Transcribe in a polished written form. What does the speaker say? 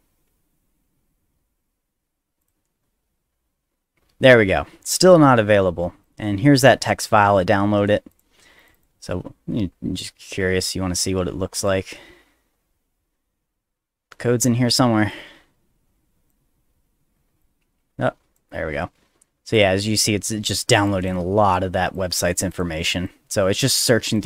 There we go. Still not available. And here's that text file. I download it. So you're just curious. You want to see what it looks like. The code's in here somewhere. Oh, there we go. So yeah, as you see, it's just downloading a lot of that website's information. So it's just searching